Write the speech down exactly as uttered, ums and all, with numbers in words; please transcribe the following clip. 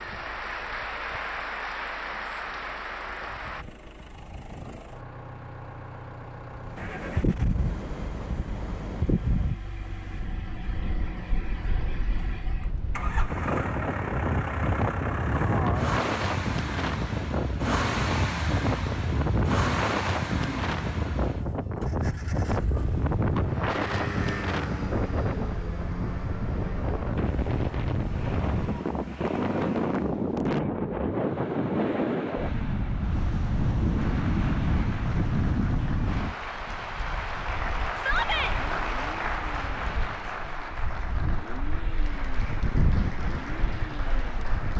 (no speech)